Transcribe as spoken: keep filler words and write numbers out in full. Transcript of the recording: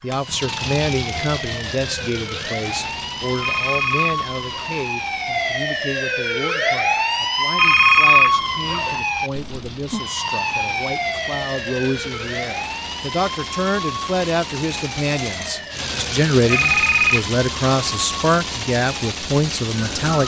The officer commanding the company investigated the place, ordered all men out of the cave, and communicated with the War Department. A blinding flash came to the point where the missile struck, and a white cloud rose in the air. The doctor turned and fled after his companions. Generated was led across a spark gap with points of a metallic